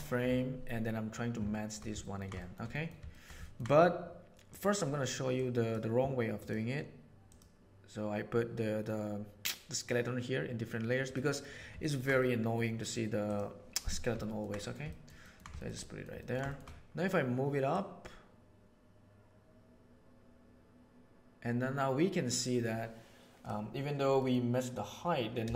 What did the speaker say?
frame, and then I'm trying to match this one again. Okay, but first I'm going to show you the wrong way of doing it. So I put the skeleton here in different layers because it's very annoying to see the skeleton always. Okay, so I just put it right there. Now if I move it up, and then now we can see that even though we match the height, then